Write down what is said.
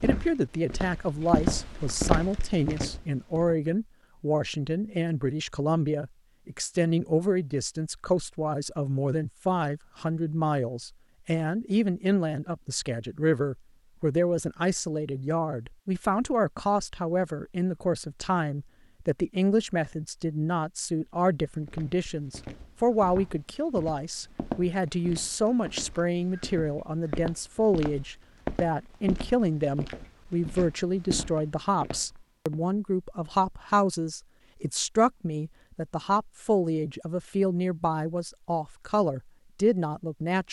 It appeared that the attack of lice was simultaneous in Oregon, Washington, and British Columbia, extending over a distance coastwise of more than 500 miles, and even inland up the Skagit River, where there was an isolated yard. We found to our cost, however, in the course of time, that the English methods did not suit our different conditions, for while we could kill the lice, we had to use so much spraying material on the dense foliage that, in killing them, we virtually destroyed the hops. In one group of hop houses, it struck me that the hop foliage of a field nearby was off color, did not look natural.